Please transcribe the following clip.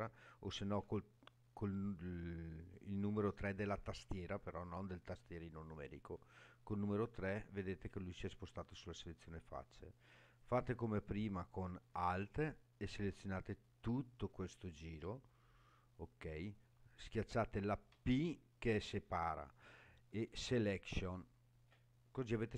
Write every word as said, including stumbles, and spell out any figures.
o se no col, col il numero tre della tastiera, però non del tastierino numerico. Col numero tre vedete che lui si è spostato sulla selezione facce. Fate come prima con Alt e selezionate tutto questo giro, ok, schiacciate la P che separa e Selection, così avete